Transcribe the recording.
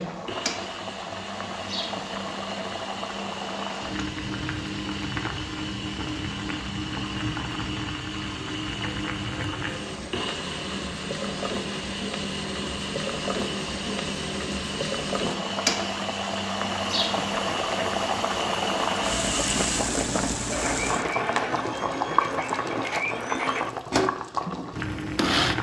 (no speech)